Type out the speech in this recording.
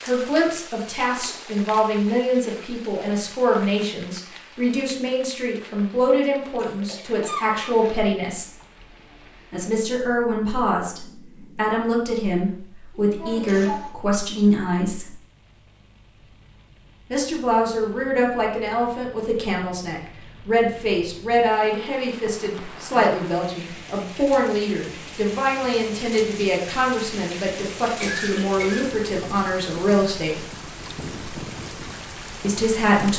Her glimpse of tasks involving millions of people and a score of nations reduced Main Street from bloated importance to its actual pettiness. As Mr. Irwin paused, Adam looked at him with eager, questioning eyes. Mr. Blauser reared up like an elephant with a camel's neck, red-faced, red-eyed, heavy-fisted, slightly belching, a born leader, divinely intended to be a congressman but deflected to the more lucrative honors of real estate. He raised his hat and